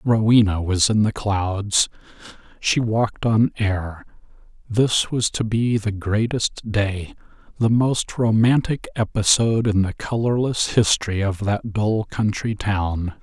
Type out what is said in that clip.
Rowena was in the clouds. She walked on air. This was to be the greatest day, the most romantic episode in the colorless history of that dull country town.